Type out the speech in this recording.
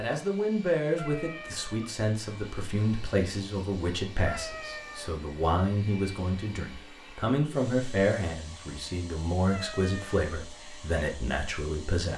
As the wind bears with it the sweet sense of the perfumed places over which it passes, so the wine he was going to drink, coming from her fair hand, received a more exquisite flavor than it naturally possessed.